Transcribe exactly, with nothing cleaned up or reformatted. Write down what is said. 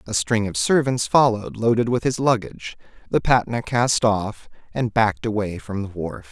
A string of servants followed, loaded with his luggage. The Patna cast off and backed away from the wharf.